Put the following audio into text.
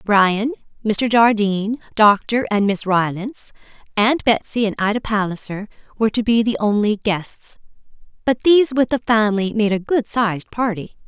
Brian, Mr. Jardine, Dr. and Miss Rylance, Aunt Betsy and Ida Palliser were to be the only guests. But these with the family made a good-sized party.